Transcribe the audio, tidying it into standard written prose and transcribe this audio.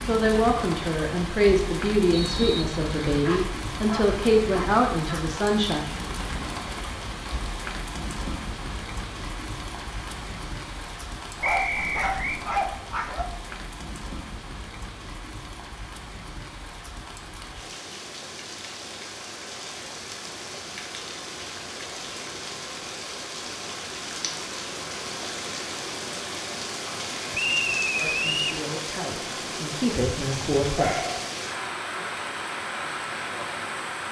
So they welcomed her and praised the beauty and sweetness of the baby until Kate went out into the sunshine. And keep it in a cool place.